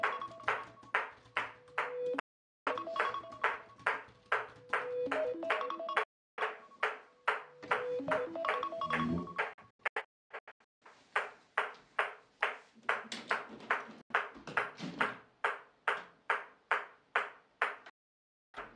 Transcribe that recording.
(no speech)